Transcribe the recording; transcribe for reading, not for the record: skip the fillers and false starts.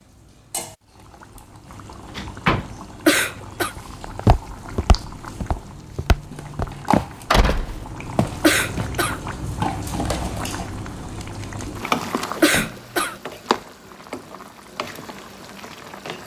(no speech)